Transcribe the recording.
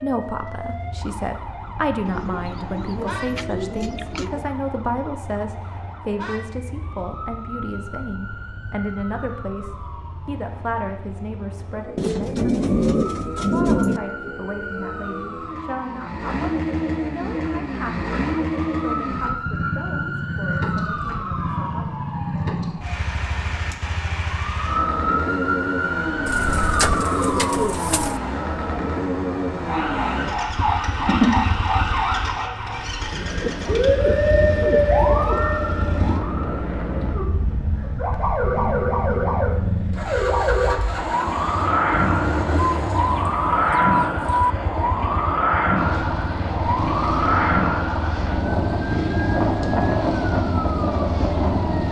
"No, Papa," she said. "I do not mind when people say such things, because I know the Bible says, 'Favor is deceitful, and beauty is vain.' And in another place, 'He that flattereth his neighbor spreadeth his snare.' Why don't we try to keep away from that lady? Shall I not, Papa?" "No, I'm happy. Build a house with doves, for